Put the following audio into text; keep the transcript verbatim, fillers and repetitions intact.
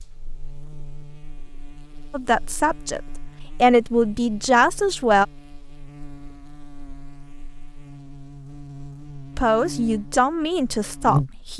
of that subject, and it would be just as well. Suppose you don't mean to stop.